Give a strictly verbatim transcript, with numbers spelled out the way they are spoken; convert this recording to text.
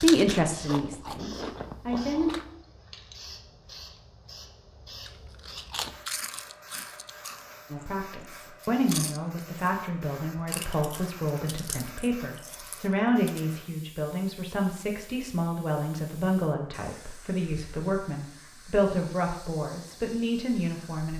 being interested in these things. I think. Practice. Joining Monroe was the factory building where the pulp was rolled into print paper. Surrounding these huge buildings were some sixty small dwellings of the bungalow type for the use of the workmen, built of rough boards, but neat and uniform and